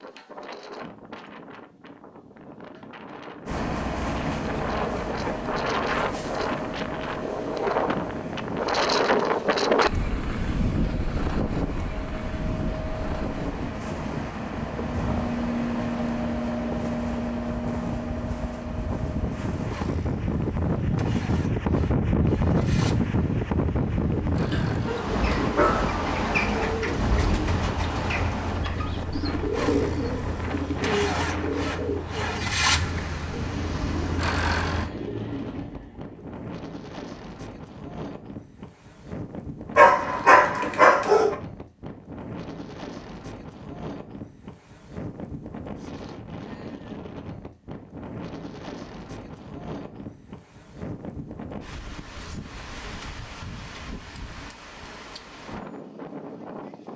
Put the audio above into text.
(no speech)